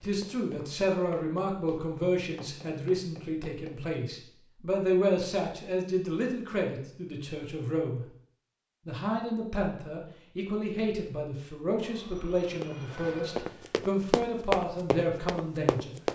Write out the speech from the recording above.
It is true that several remarkable conversions had recently taken place, but they were such as did little credit to the Church of Rome. The hind and the panther, equally hated by the ferocious population of the forest, conferred apart on their common danger.